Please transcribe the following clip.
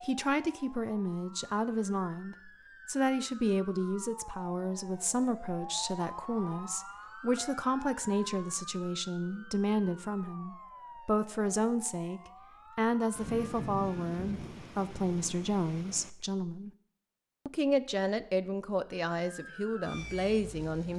He tried to keep her image out of his mind, so that he should be able to use its powers with some approach to that coolness which the complex nature of the situation demanded from him, both for his own sake and as the faithful follower of plain Mr. Jones, gentleman. Looking at Janet, Edwin caught the eyes of Hilda blazing on him